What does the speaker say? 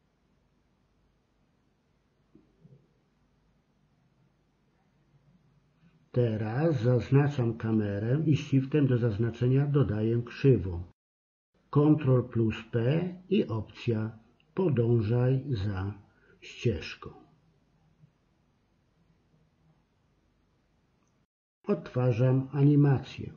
Teraz zaznaczam kamerę i shiftem do zaznaczenia dodaję krzywą. Ctrl+P i opcja podążaj za ścieżką. Odtwarzam animację.